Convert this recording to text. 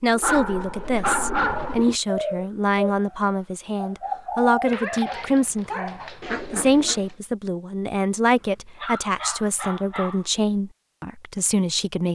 Now, Sylvie, look at this." And he showed her, lying on the palm of his hand, a locket of a deep crimson color, the same shape as the blue one, and, like it, attached to a slender golden chain. As soon as she could make